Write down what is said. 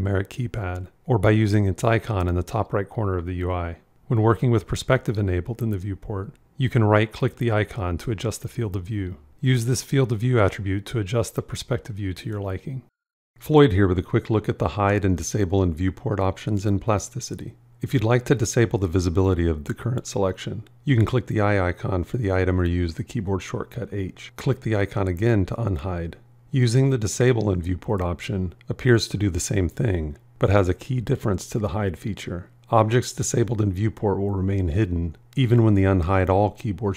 numeric keypad, or by using its icon in the top right corner of the UI. When working with perspective enabled in the viewport, you can right-click the icon to adjust the field of view. Use this field of view attribute to adjust the perspective view to your liking. Floyd here with a quick look at the hide and disable in viewport options in Plasticity. If you'd like to disable the visibility of the current selection, you can click the eye icon for the item or use the keyboard shortcut H. Click the icon again to unhide. Using the disable in viewport option appears to do the same thing, but has a key difference to the hide feature. Objects disabled in viewport will remain hidden even when the unhide all keyboard